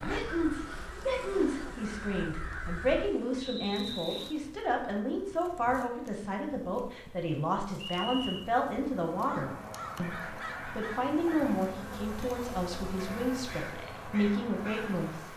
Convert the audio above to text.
Mittens! Mittens! He screamed, and breaking loose from Anne's hold, he stood up and leaned so far over the side of the boat that he lost his balance and fell into the water. But finding no more, he came towards us with his wings spread, making a great move.